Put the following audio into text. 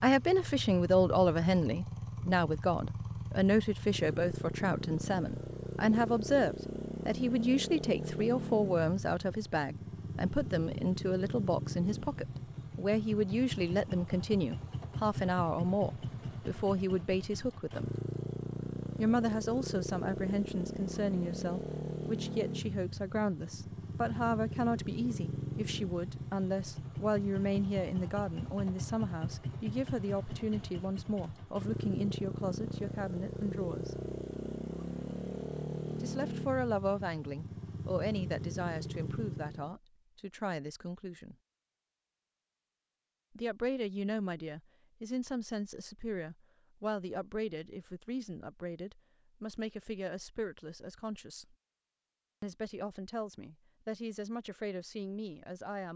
I have been a-fishing with old Oliver Henley, now with God, a noted fisher both for trout and salmon, and have observed that he would usually take 3 or 4 worms out of his bag and put them into a little box in his pocket, where he would usually let them continue half an hour or more before he would bait his hook with them. Your mother has also some apprehensions concerning yourself, which yet she hopes are groundless, but however cannot be easy, if she would, unless, while you remain here in the garden or in this summer house, you give her the opportunity once more of looking into your closet, your cabinet, and drawers. 'Tis left for a lover of angling, or any that desires to improve that art, to try this conclusion. The upbraider, you know, my dear, is in some sense a superior, while the upbraided, if with reason upbraided, must make a figure as spiritless as conscious. As Betty often tells me, that he is as much afraid of seeing me as I am